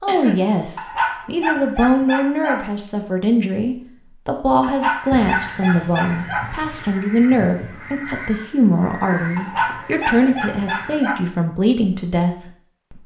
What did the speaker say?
Oh, yes. Neither the bone nor nerve has suffered injury. The ball has glanced from the bone, passed under the nerve, and cut the humeral artery. Your tourniquet has saved you from bleeding to death."